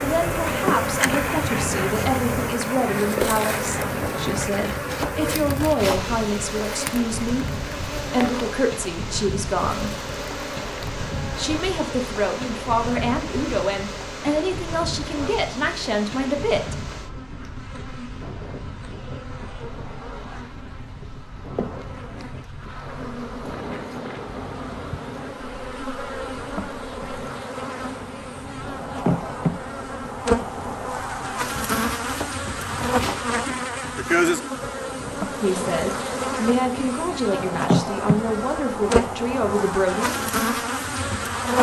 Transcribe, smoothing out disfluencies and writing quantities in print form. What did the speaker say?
Then perhaps I had better see that everything is ready in the palace, she said, if your royal highness will excuse me. And with a curtsy, she was gone. She may have dethroned Father and Udo and anything else she can get, and I shan't mind a bit. He said, "May I congratulate your Majesty on your wonderful victory over the Brody?"